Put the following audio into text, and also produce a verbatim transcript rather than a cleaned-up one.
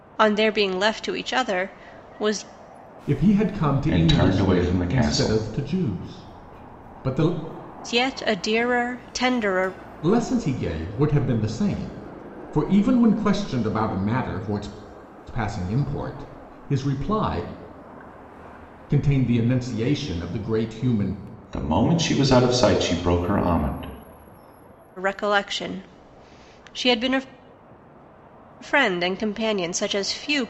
on their being left to each other, was if he had come to and England turned away from the castle instead of to Jews. But the yet a dearer, tenderer lessons he gave would have been the same. For even when questioned about a matter for its passing import, his reply contained the enunciation of the great human. The moment she was out of sight, she broke her almond. Recollection. She had been a friend and companion such as few